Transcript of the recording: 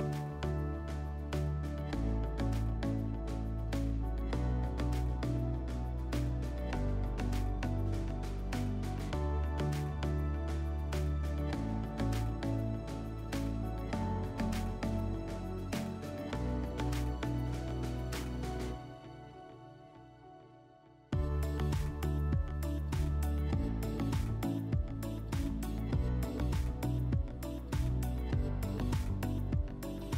(no speech)